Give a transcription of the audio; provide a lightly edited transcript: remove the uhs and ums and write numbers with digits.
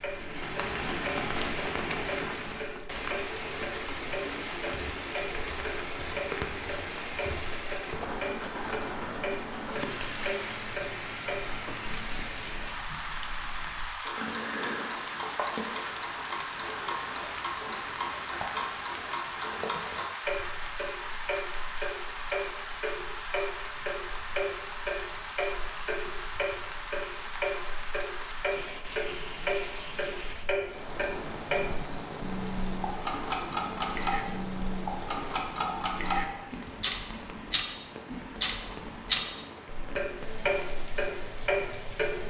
(no speech)